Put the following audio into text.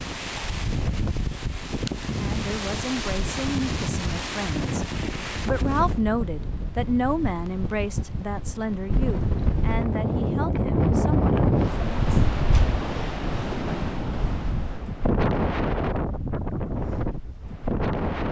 and there was embracing and kissing of friends. But Ralph noted that no man embraced that slender youth, and that he held him somewhat on both knees.